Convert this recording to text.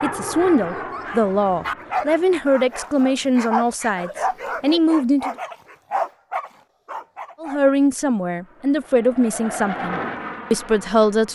It's a swindle. The law. Levin heard exclamations on all sides, and he moved into hurrying somewhere and afraid of missing something. Whispered Hulda